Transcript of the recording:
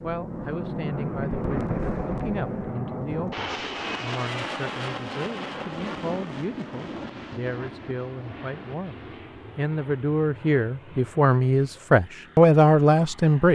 Well, I was standing by the window, looking out into the open. One certainly deserves to be called beautiful. The air is still and quite warm, and the verdure here before me is fresh. With our last embrace,